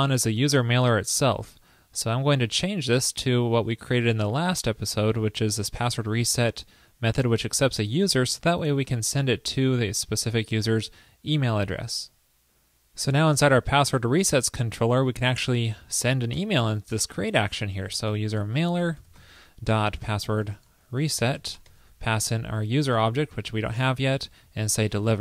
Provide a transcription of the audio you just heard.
as a user mailer itself. So I'm going to change this to what we created in the last episode, which is this password reset method which accepts a user, so that way we can send it to the specific user's email address. So now inside our password resets controller, we can actually send an email in this create action here. So user mailer dot password reset, pass in our user object, which we don't have yet, and say deliver.